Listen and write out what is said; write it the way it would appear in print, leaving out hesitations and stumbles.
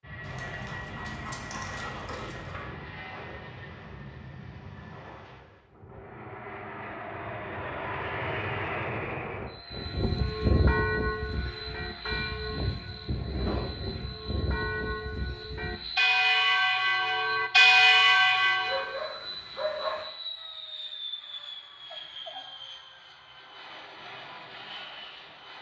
(no speech)